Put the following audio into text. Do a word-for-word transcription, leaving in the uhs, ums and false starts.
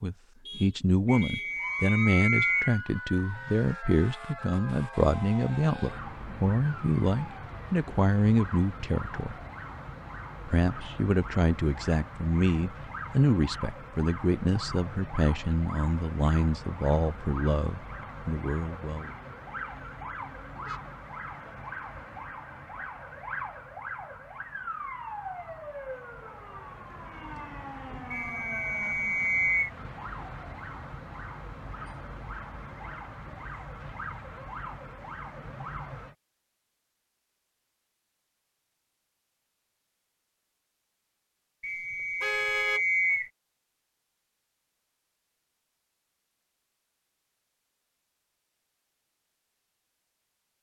with each new woman, then a man is attracted to, there appears to come a broadening of the outlook, or, if you like, an acquiring of new territory. Perhaps she would have tried to exact from me a new respect for the greatness of her passion on the lines of all for love in the world well.